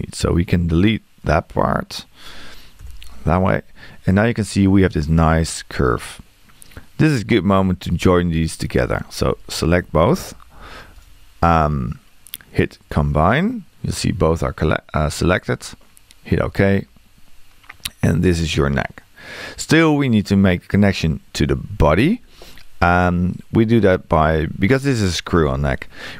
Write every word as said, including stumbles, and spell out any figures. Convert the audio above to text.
So we can delete that part that way. And now you can see we have this nice curve. This is a good moment to join these together. So select both, um, hit combine. You see both are uh, selected. Hit OK. And this is your neck. Still, we need to make a connection to the body. Um, we do that by, because this is a screw-on neck,